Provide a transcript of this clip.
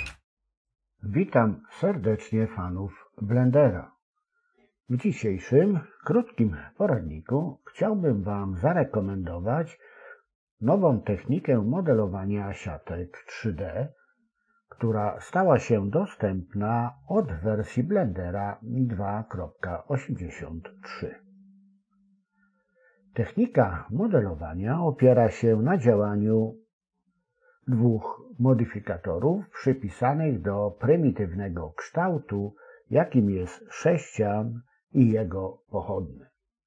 Witam serdecznie fanów Blendera. W dzisiejszym krótkim poradniku chciałbym Wam zarekomendować nową technikę modelowania siatek 3D, która stała się dostępna od wersji Blendera 2.83. Technika modelowania opiera się na działaniu dwóch modyfikatorów przypisanych do prymitywnego kształtu, jakim jest sześcian i jego pochodny.